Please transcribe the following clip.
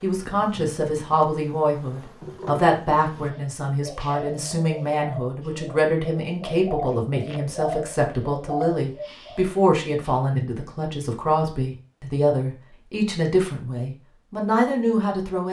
He was conscious of his hobbledehoyhood, of that backwardness on his part in assuming manhood which had rendered him incapable of making himself acceptable to Lily before she had fallen into the clutches of Crosby. To the other, each in a different way, but neither knew how to throw